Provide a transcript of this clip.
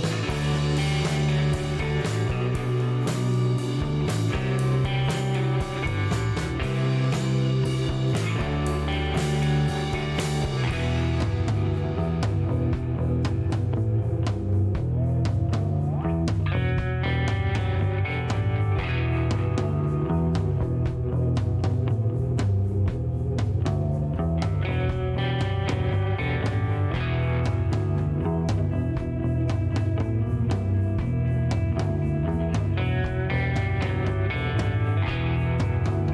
(no speech)